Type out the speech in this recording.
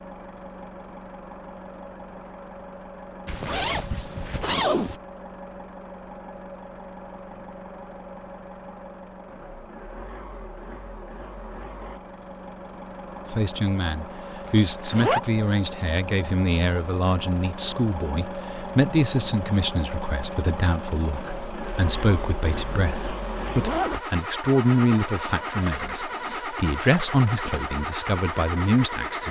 faced young man, whose symmetrically arranged hair gave him the air of a large and neat schoolboy, met the Assistant Commissioner's request with a doubtful look, and spoke with bated breath. But an extraordinary little fact remains. The address on his clothing, discovered by the merest accident,